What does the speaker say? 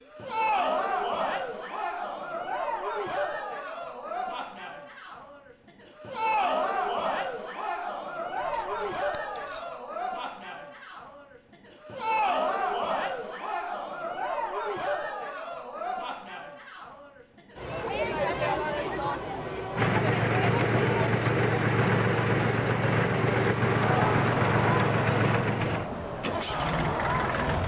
(no speech)